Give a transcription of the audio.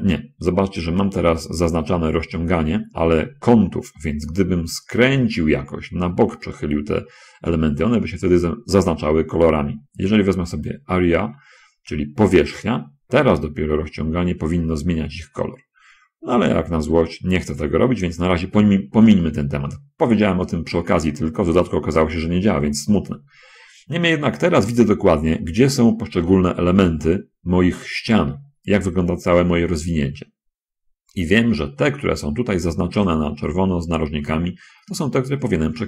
Nie. Zobaczcie, że mam teraz zaznaczane rozciąganie, ale kątów, więc gdybym skręcił jakoś, na bok przechylił te elementy, one by się wtedy zaznaczały kolorami. Jeżeli wezmę sobie area, czyli powierzchnia, teraz dopiero rozciąganie powinno zmieniać ich kolor. No ale jak na złość nie chcę tego robić, więc na razie pomińmy ten temat. Powiedziałem o tym przy okazji tylko, w dodatku okazało się, że nie działa, więc smutne. Niemniej jednak teraz widzę dokładnie, gdzie są poszczególne elementy moich ścian, jak wygląda całe moje rozwinięcie. I wiem, że te, które są tutaj zaznaczone na czerwono z narożnikami, to są te, które powinienem